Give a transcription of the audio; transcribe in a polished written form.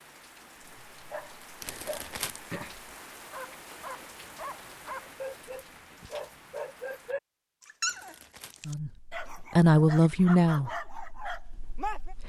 And I will love you now.